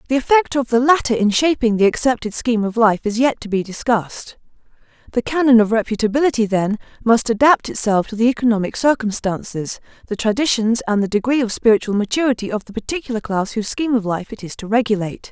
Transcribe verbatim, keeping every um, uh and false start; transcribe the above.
The effect of the latter in shaping the accepted scheme of life is yet to be discussed. The canon of reputability, then, must adapt itself to the economic circumstances, the traditions and the degree of spiritual maturity of the particular class whose scheme of life it is to regulate.